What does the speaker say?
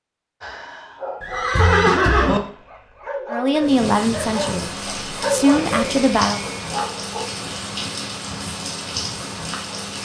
Early in the 11th century, soon after the battle